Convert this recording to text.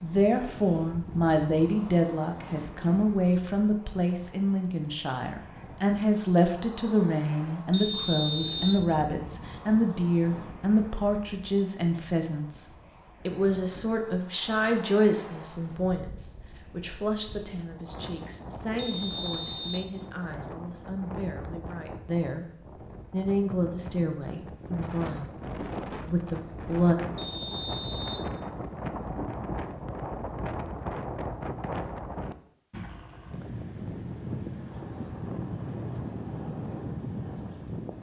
Therefore, my Lady Dedlock has come away from the place in Lincolnshire, and has left it to the rain, and the crows, and the rabbits, and the deer, and the partridges and pheasants. It was a sort of shy joyousness and buoyance, which flushed the tan of his cheeks, sang in his voice, and made his eyes almost unbearably bright. There, in an angle of the stairway, he was lying, with the blood